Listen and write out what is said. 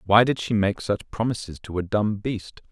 Why did she make such promises to a dumb beast?